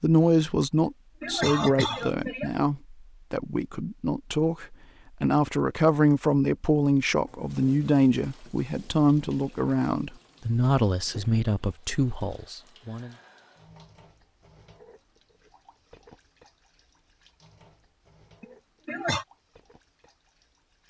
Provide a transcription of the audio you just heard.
The noise was not so great though, now that we could not talk, and after recovering from the appalling shock of the new danger, we had time to look around. The Nautilus is made up of 2 hulls.